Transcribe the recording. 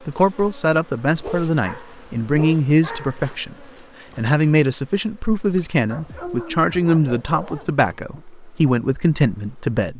The corporal sat up the best part of the night in bringing his to perfection, and having made a sufficient proof of his cannon, with charging them to the top with tobacco, he went with contentment to bed.